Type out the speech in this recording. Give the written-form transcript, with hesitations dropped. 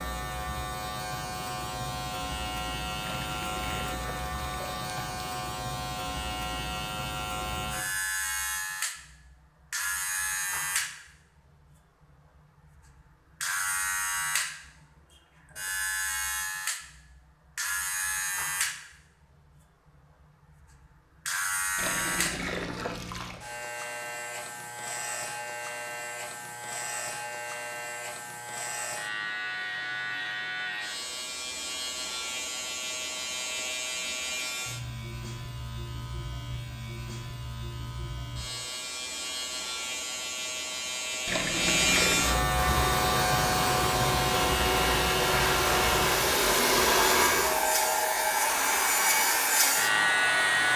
(no speech)